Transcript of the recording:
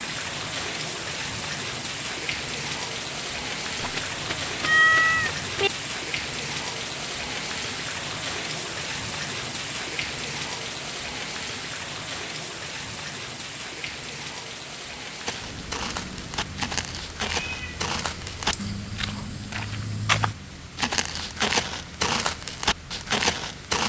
(no speech)